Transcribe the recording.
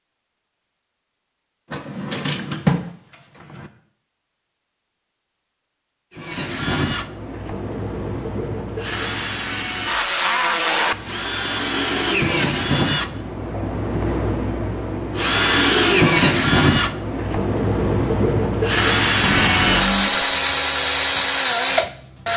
(no speech)